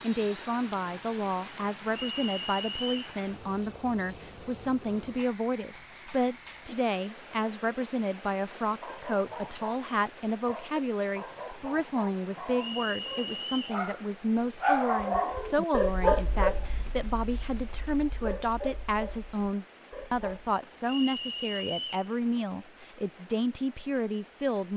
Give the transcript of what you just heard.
In days gone by, the law, as represented by the policeman on the corner, was something to be avoided. But today, as represented by a frock coat, a tall hat, and a vocabulary bristling with big words, it was something that was most alluring, so alluring, in fact, that Bobby had determined to adopt it as his own. Mother thought so necessary at every meal, its dainty purity filled